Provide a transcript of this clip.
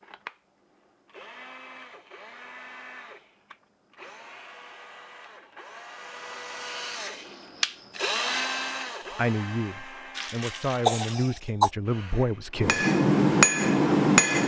I knew you, and was sorry when the news came that your little boy was killed.